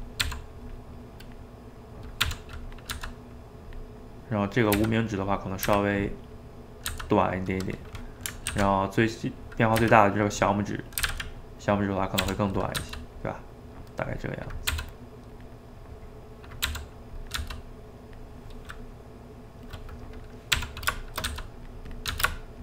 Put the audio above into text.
然后这个无名指的话，可能稍微短一点点。然后变化最大的就是这个小拇指，小拇指的话可能会更短一些，对吧？大概这个样子。